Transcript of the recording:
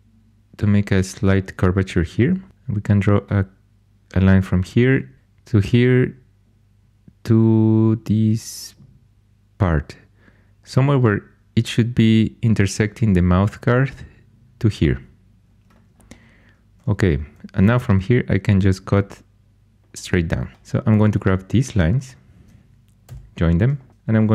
to make a slight curvature here. We can draw a line from here to this part, somewhere where it should be intersecting the mouth guard to here. Okay, and now from here I can just cut straight down. So I'm going to grab these lines, join them, and I'm going